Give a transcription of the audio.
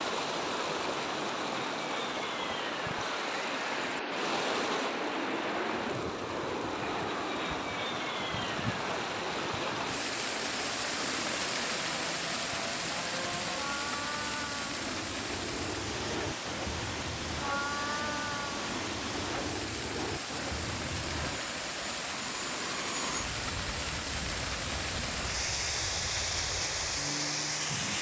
Wow.